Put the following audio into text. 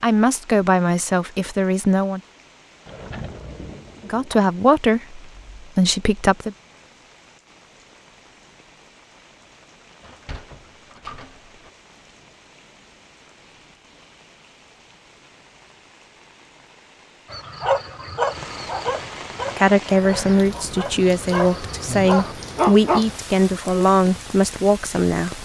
I must go by myself if there is no one. Got to have water. And she picked up the... Karak gave her some roots to chew as they walked, saying, "We eat again before long, must walk some now."